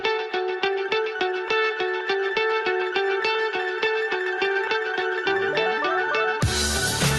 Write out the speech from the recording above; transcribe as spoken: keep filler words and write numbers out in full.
(no speech)